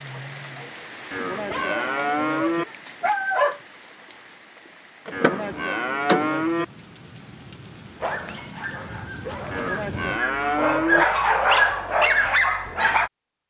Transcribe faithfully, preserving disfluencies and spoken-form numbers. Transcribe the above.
(no speech)